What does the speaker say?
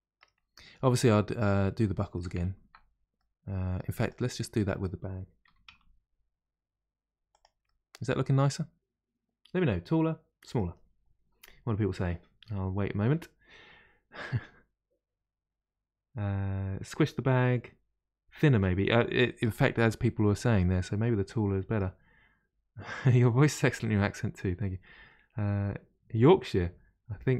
Obviously I'd do the buckles again. In fact, let's just do that with the bag. Is that looking nicer? Let me know, taller, smaller. What do people say? I'll wait a moment. Squish the bag, thinner maybe. In fact, as people were saying there, so maybe the taller is better. Your voice is excellent in your accent too, thank you. Yorkshire, I think